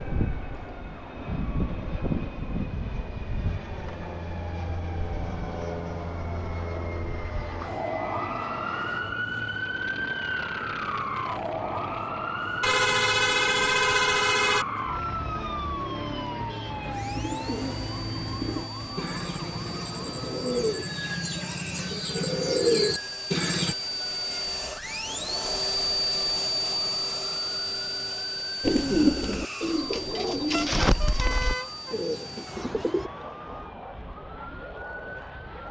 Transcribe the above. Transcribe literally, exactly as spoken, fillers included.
(no speech)